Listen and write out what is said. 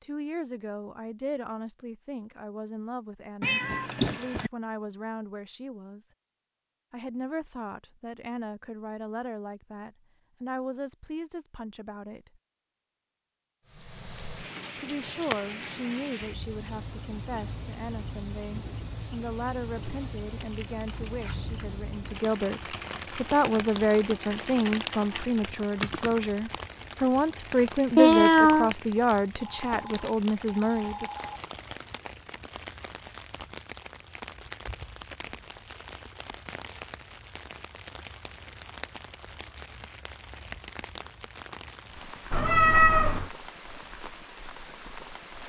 2 years ago, I did honestly think I was in love with Anna, at least when I was round where she was. I had never thought that Anna could write a letter like that, and I was as pleased as Punch about it. To be sure, she knew that she would have to confess to Anna someday, and the latter repented and began to wish she had written to Gilbert. But that was a very different thing from premature disclosure. Her once frequent visits across the yard to chat with old Mrs. Murray